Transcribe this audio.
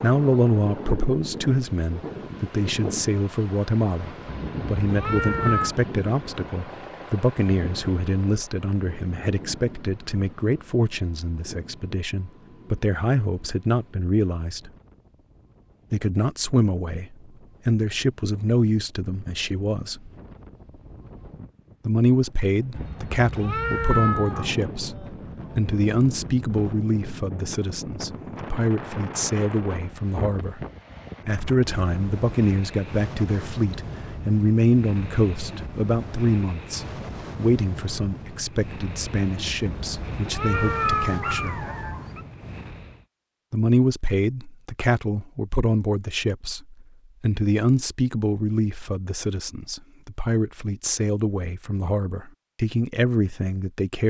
Now Lolonois proposed to his men that they should sail for Guatemala, but he met with an unexpected obstacle. The buccaneers who had enlisted under him had expected to make great fortunes in this expedition, but their high hopes had not been realized. They could not swim away, and their ship was of no use to them as she was. The money was paid, the cattle were put on board the ships, and to the unspeakable relief of the citizens, the pirate fleet sailed away from the harbor. After a time, the buccaneers got back to their fleet and remained on the coast about 3 months, waiting for some expected Spanish ships which they hoped to capture. The money was paid, the cattle were put on board the ships, and to the unspeakable relief of the citizens, the pirate fleet sailed away from the harbor, taking everything that they carried